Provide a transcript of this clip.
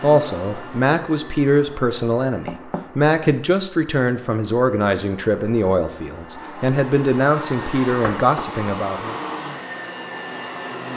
Also, Mac was Peter's personal enemy. Mac had just returned from his organizing trip in the oil fields and had been denouncing Peter and gossiping about him.